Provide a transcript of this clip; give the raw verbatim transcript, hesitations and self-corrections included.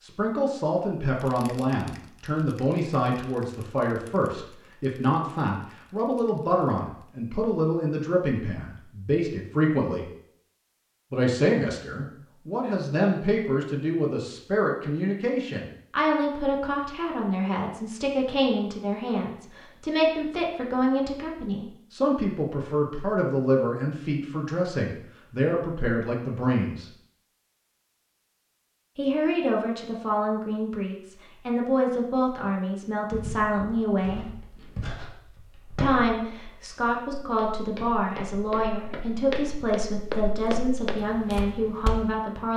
Sprinkle salt and pepper on the lamb. Turn the bony side towards the fire first. If not fat, rub a little butter on it and put a little in the dripping pan. Baste it frequently. But I say, mister, what has them papers to do with a spirit communication? I only put a cocked hat on their heads and stick a cane into their hands to make them fit for going into company. Some people prefer part of the liver and feet for dressing. They are prepared like the brains. He hurried over to the fallen green breeks, and the boys of both armies melted silently away. Time, Scott was called to the bar as a lawyer and took his place with the dozens of young men who hung about the parlor.